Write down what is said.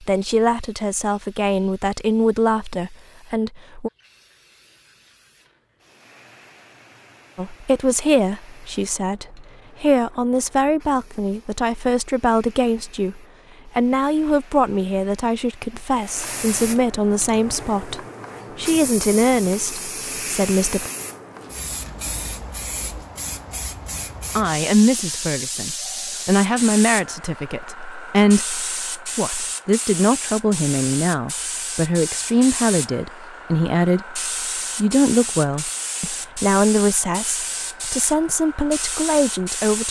Then she laughed at herself again with that inward laughter, and "It was here," she said, "here on this very balcony that I first rebelled against you, and now you have brought me here that I should confess and submit on the same spot." "She isn't in earnest," said Mr. "I am Mrs. Ferguson, and I have my marriage certificate, and—" "What?" This did not trouble him any now, but her extreme pallor did, and he added, "You don't look well." Now in the recess, to send some political agent over